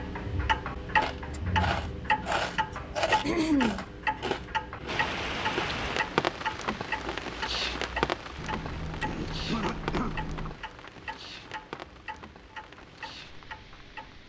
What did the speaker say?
(no speech)